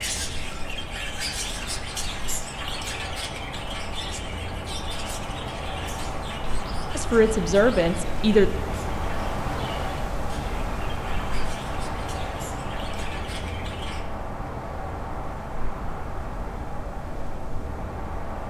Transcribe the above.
As for its observance, either